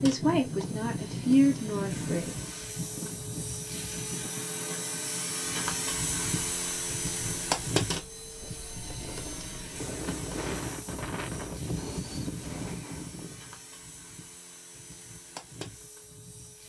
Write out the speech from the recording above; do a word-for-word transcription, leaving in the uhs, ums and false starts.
His wife was not afeard nor afraid.